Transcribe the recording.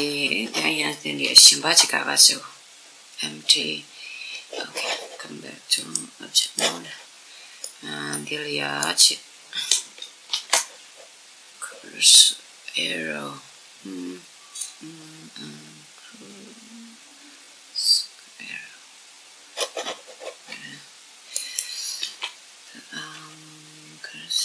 Diane in the Shimbatica Vaso. Empty. Okay, come back to object mode. And Delia cursor arrow.